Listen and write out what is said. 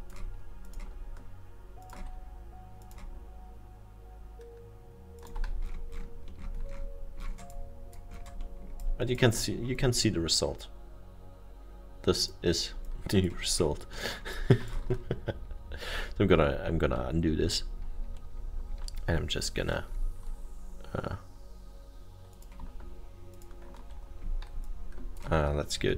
But you can see the result. This is the result. So I'm gonna undo this, and I'm just gonna that's good.